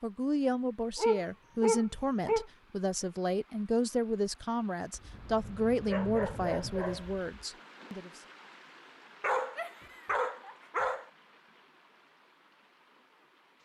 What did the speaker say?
for Guglielmo Borsier, who is in torment with us of late, and goes there with his comrades, doth greatly mortify us with his words.